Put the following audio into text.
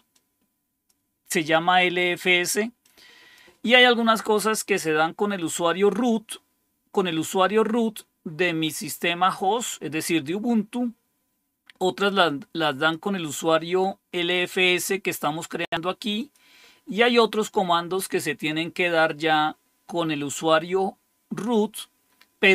se llama LFS. Y hay algunas cosas que se dan con el usuario root. Con el usuario root de mi sistema host, es decir, de Ubuntu. Otras las dan con el usuario LFS que estamos creando aquí. Y hay otros comandos que se tienen que dar ya con el usuario root